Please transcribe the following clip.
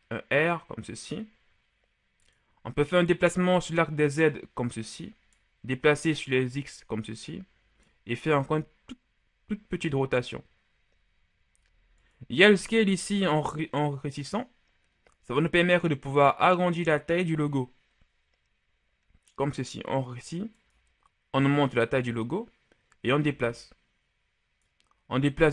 un R comme ceci. On peut faire un déplacement sur l'arc des Z comme ceci. Déplacer sur les X comme ceci. Et faire encore une toute petite rotation. Il y a le scale ici en rétrécissant. Ça va nous permettre de pouvoir agrandir la taille du logo. Comme ceci. On rétrécit. On augmente la taille du logo. Et on déplace. On déplace